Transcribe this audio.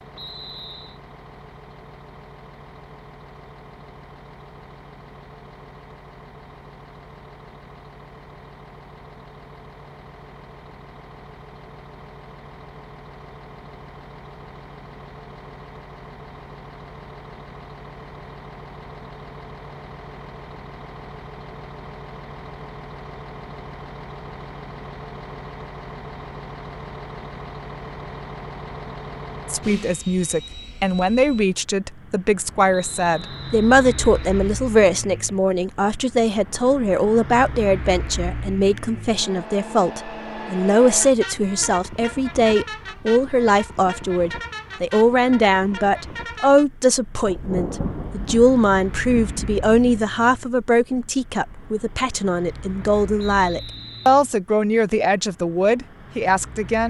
Sweet as music, and when they reached it, the big squire said, Their mother taught them a little verse next morning after they had told her all about their adventure and made confession of their fault, and Lois said it to herself every day all her life afterward. They all ran down, but, oh disappointment! The jewel mine proved to be only the half of a broken teacup with a pattern on it in golden lilac. Bells that grow near the edge of the wood? He asked again.